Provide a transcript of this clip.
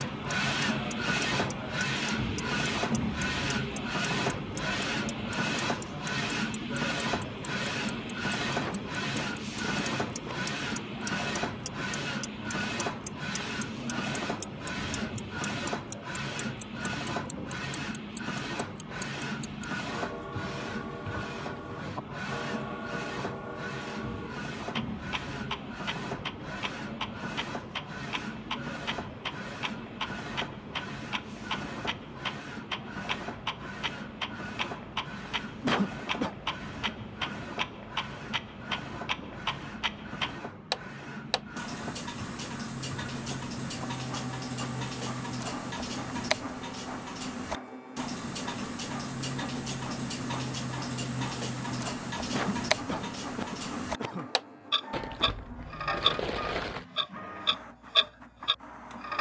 (no speech)